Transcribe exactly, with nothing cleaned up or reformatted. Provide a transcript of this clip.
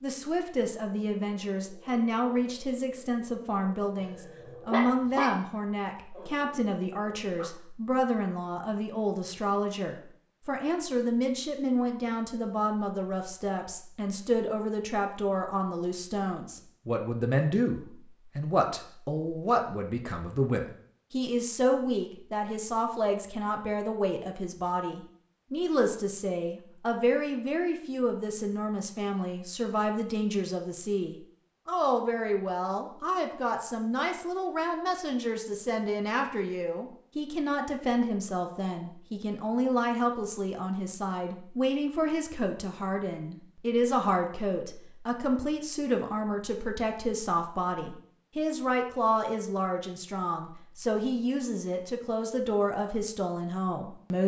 The swiftest of the avengers had now reached his extensive farm buildings, among them Horneck, captain of the archers, brother-in-law of the old astrologer. For answer the midshipman went down to the bottom of the rough steps and stood over the trap-door on the loose stones. What would the men do? And what, oh what would become of the women? He is so weak that his soft legs cannot bear the weight of his body. Needless to say, a very, very few of this enormous family survive the dangers of the sea. "Oh, very well, I've got some nice little round messengers to send in after you." He cannot defend himself then. He can only lie helplessly on his side, waiting for his coat to harden. It is a hard coat, a complete suit of armor to protect his soft body. His right claw is large and strong, so he uses it to close the door of his stolen home.